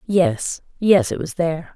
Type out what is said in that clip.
Yes, it was there.